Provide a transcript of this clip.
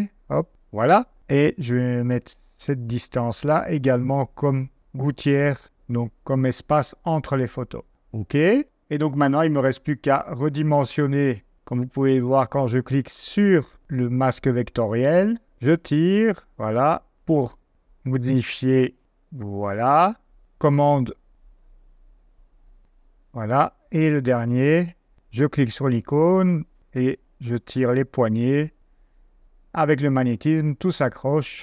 Hop, voilà. Et je vais mettre cette distance-là également comme gouttière, donc comme espace entre les photos. OK. Et donc maintenant, il ne me reste plus qu'à redimensionner, comme vous pouvez le voir quand je clique sur le masque vectoriel. Je tire, voilà, pour modifier, voilà, commande, voilà, et le dernier, je clique sur l'icône et je tire les poignées. Avec le magnétisme, tout s'accroche